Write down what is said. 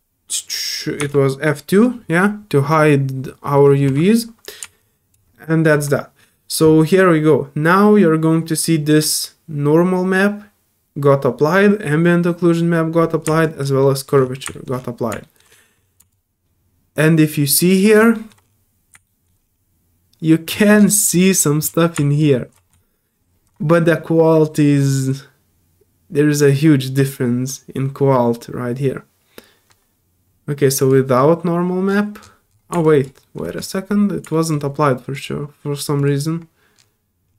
it was F2, yeah, to hide our UVs, and that's that. So here we go. Now you're going to see this normal map got applied, ambient occlusion map got applied, as well as curvature got applied. And if you see here, you can see some stuff in here, but the quality is, there is a huge difference in quality right here. Okay, so without normal map, oh wait a second, it wasn't applied for sure, for some reason.